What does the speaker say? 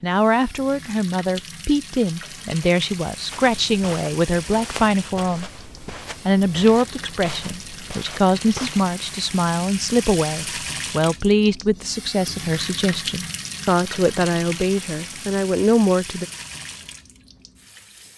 An hour afterward, her mother peeped in, and there she was, scratching away with her black pinafore on, and an absorbed expression, which caused Mrs. March to smile and slip away, well pleased with the success of her suggestion. Saw to it that I obeyed her, and I went no more to the